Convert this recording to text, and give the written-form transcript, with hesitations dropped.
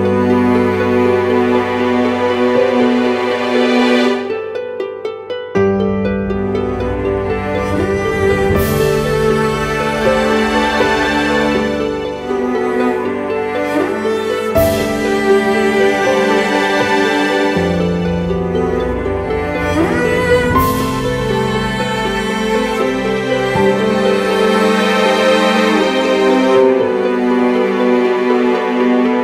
(no speech)